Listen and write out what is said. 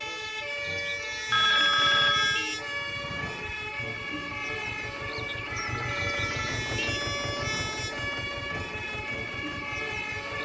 (no speech)